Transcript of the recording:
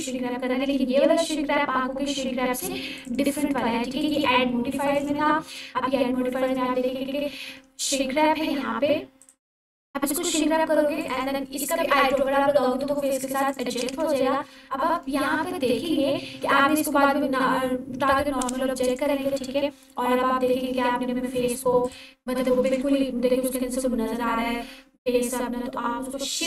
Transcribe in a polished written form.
Shri Krebs करना है, लेकिन ये वाला श्री क्रैप आपको श्री क्रैप से डिफरेंट वाला है, ठीक है। ये ऐड मॉडिफायर में था, अब ये ऐड मॉडिफायर में आप देखेंगे कि श्री क्रैप है यहाँ पे, आप इसको श्रिंक रैप करोगे एंड देन इसका भी आईब्रो अगर आप लगाओगे तो फेस के साथ एडजस्ट हो जाएगा। अब आप यहाँ पे देखेंगे कि आपने इसको बाद में उठा के नॉर्मल ऑब्जेक्ट करेंगे, ठीक है। और अब आप देखेंगे कि आपने अपने फेस को मतलब वो बिल्कुल ही देखिए उसके अंदर से नजर आ रहा है फेस अपना, तो आप उसको